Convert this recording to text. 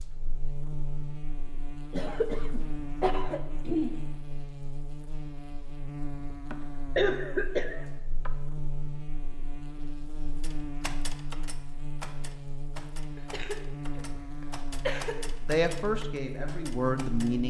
They at first gave every word the meaning